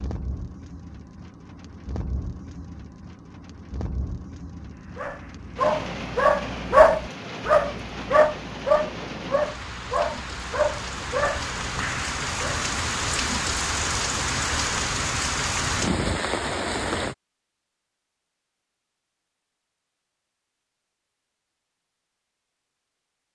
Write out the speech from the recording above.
(no speech)